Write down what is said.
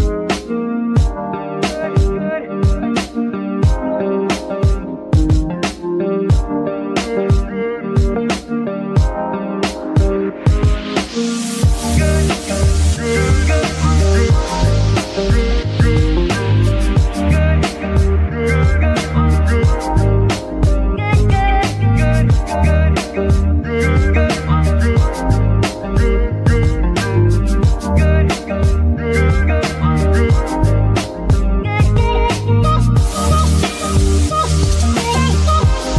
(no speech)